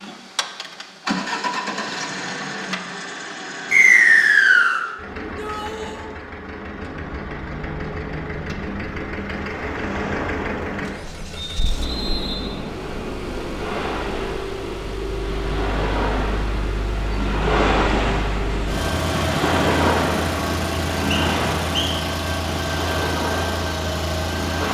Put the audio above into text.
(no speech)